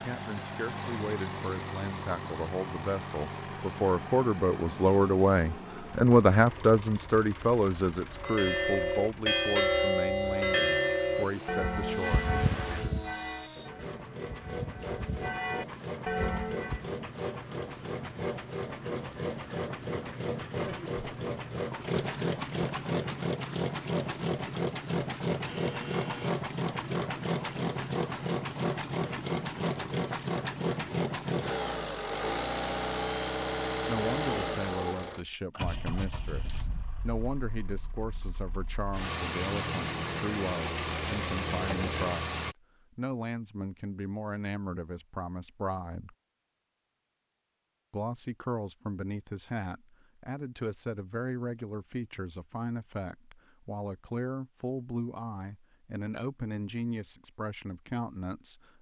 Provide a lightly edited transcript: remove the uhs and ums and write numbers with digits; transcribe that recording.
Catherine scarcely waited for his land tackle to hold the vessel before a quarter-boat was lowered away, and with a half-dozen sturdy fellows as its crew, pulled boldly towards the main landing, where he stepped ashore and disappeared. No wonder the sailor loves his ship like a mistress. No wonder he discourses of her charms with the eloquence of true love and confiding trust. No landsman can be more enamored of his promised bride. Glossy curls from beneath his hat added to a set of very regular features a fine effect, while a clear, full blue eye, and an open, ingenuous expression of countenance,